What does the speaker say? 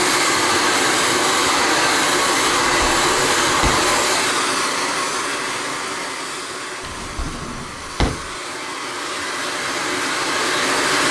(no speech)